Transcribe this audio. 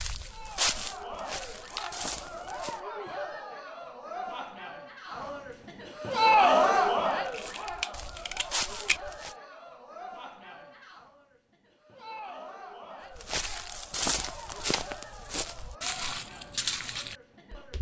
(no speech)